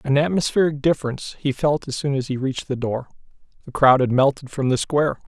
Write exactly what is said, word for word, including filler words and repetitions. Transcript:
An atmospheric difference he felt as soon as he reached the door. The crowd had melted from the square.